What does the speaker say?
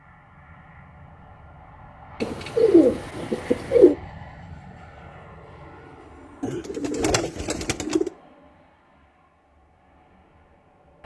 (no speech)